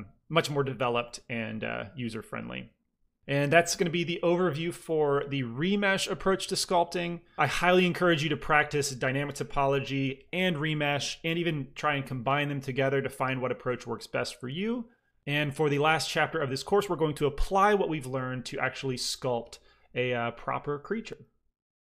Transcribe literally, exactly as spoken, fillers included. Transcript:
much more developed and uh, user-friendly. And that's going to be the overview for the remesh approach to sculpting. I highly encourage you to practice dynamic topology and remesh, and even try and combine them together to find what approach works best for you. And for the last chapter of this course, we're going to apply what we've learned to actually sculpt a uh, proper creature.